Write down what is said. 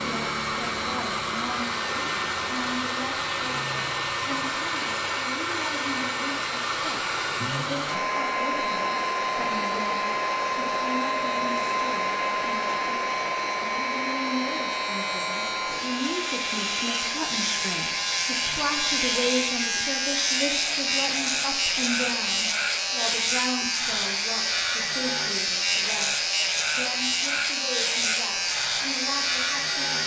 Makes Hutton sing. The splash of the waves on the surface lifts the gluttons up and down, while the ground swell rocks the satiated to rest. Then swift the wave comes up, and the latter hatches